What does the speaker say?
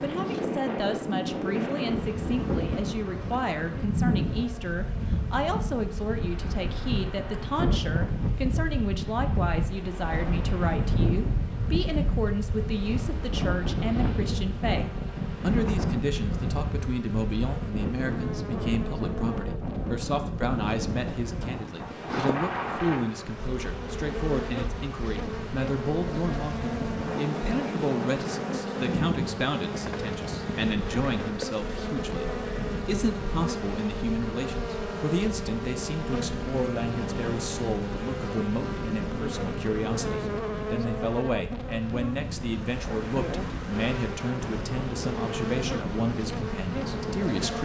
But having said thus much briefly and succinctly as you require concerning Easter, I also exhort you to take heed that the tonsure, concerning which likewise you desired me to write to you, be in accordance with the use of the Church and the Christian faith. Under these conditions, the talk between de Morbihan and the Americans became public property. Her soft brown eyes met his candidly, with a look cool in its composure, straightforward in its inquiry, neither bold nor mocking. Impenetrable reticence, the Count expounded, sententious, and enjoying himself hugely. Isn't possible in the human relations. For the instant they seemed to explore Lanyard's very soul with a look of remote and impersonal curiosity. Then they fell away, and when next the adventurer looked, the man had turned to attend to some observation of one of his companions. Mysterious